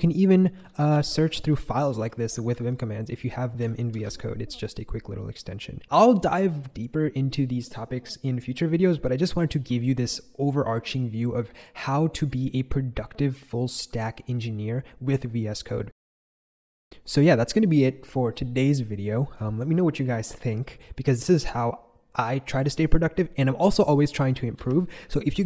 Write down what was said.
You can even search through files like this with vim commands if you have them in VS Code. It's just a quick little extension. I'll dive deeper into these topics in future videos, but I just wanted to give you this overarching view of how to be a productive full stack engineer with VS Code. So yeah, that's going to be it for today's video. Let me know what you guys think, because this is how I try to stay productive, and I'm also always trying to improve. So if you